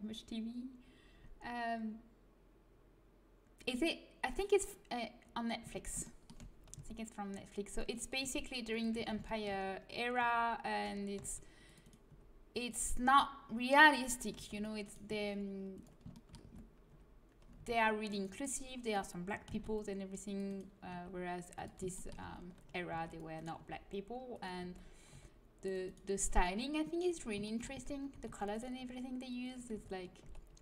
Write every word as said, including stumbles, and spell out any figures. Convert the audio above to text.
much T V. Um, is it? I think it's uh, on Netflix. I think it's from Netflix. So it's basically during the Empire era, and it's it's not realistic. You know, it's the um, they are really inclusive. There are some black people and everything, uh, whereas at this um, era they were not black people. And the the styling, I think, is really interesting. The colors and everything they use is like